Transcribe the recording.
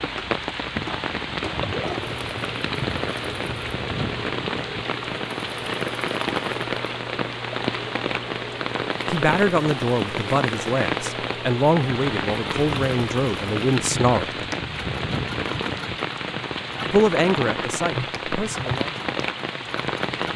He battered on the door with the butt of his lance, and long he waited while the cold rain drove and the wind snarled. Full of anger at the sight, Percival